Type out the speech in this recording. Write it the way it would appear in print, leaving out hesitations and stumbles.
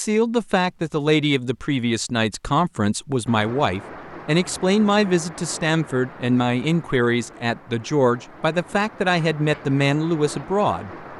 concealed the fact that the lady of the previous night's conference was my wife, and explained my visit to Stamford and my inquiries at the George by the fact that I had met the man Lewis abroad,